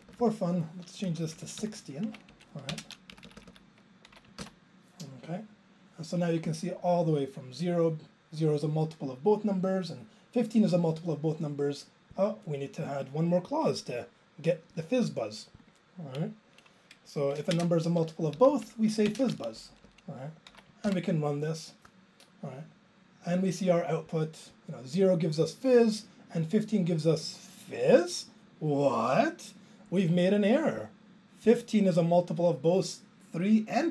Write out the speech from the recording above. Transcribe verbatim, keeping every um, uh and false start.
For fun, let's change this to sixteen. All right. Okay. So now you can see all the way from zero, zero is a multiple of both numbers, and fifteen is a multiple of both numbers. Oh, we need to add one more clause to get the FizzBuzz. All right. So if a number is a multiple of both, we say FizzBuzz. All right. And we can run this. All right. And we see our output. You know, zero gives us fizz, and fifteen gives us fizz. What? We've made an error. fifteen is a multiple of both three and